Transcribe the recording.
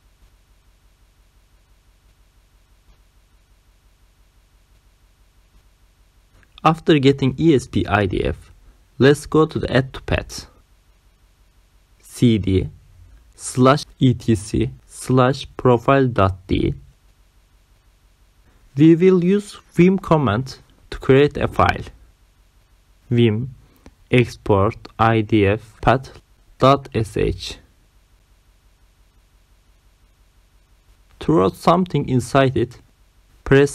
After getting ESP-IDF, let's go to the Add to Path. cd /etc/profile.d. We will use vim command to create a file. Vim export idf path.sh. To write something inside it, press